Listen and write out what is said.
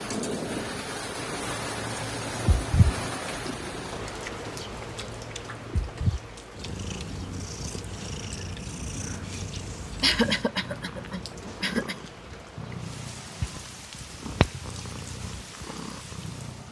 (no speech)